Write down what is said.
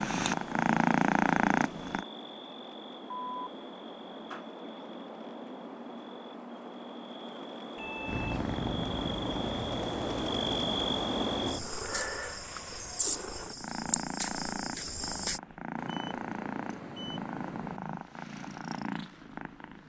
(no speech)